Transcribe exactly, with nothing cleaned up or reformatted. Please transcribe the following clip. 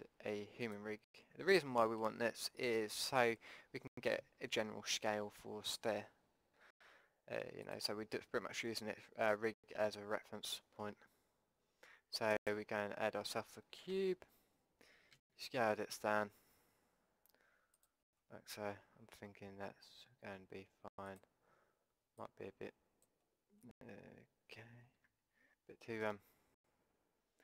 a human rig. The reason why we want this is so we can get a general scale for stair. Uh, you know, so we're pretty much using it uh, rig as a reference point. So we go and add ourselves a cube, scale it down. Like so, I'm thinking that's going to be fine. Might be a bit uh, okay, a bit too um